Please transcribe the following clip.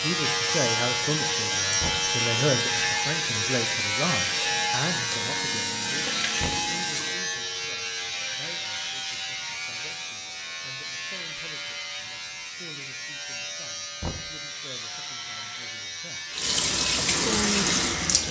Needless to say, Harris Thomas was there when they heard that Franklin Blake had arrived and gone off again on business. England's infant thrust held him towards the British direction, and that the foreign politics from their surely retreat in the sun wouldn't serve a second time over the attack.